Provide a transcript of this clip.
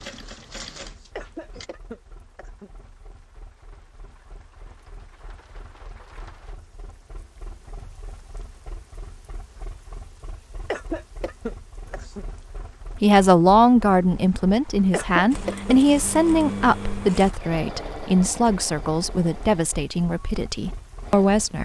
He has a long garden implement in his hand, and he is sending up the death rate in slug circles with a devastating rapidity. Or Wesner.